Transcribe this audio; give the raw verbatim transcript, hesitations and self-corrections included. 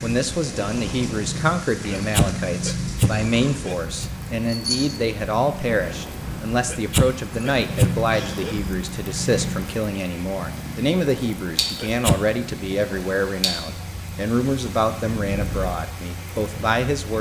When this was done, the Hebrews conquered the Amalekites by main force, and indeed they had all perished, unless the approach of the night had obliged the Hebrews to desist from killing any more. The name of the Hebrews began already to be everywhere renowned, and rumors about them ran abroad, both by his word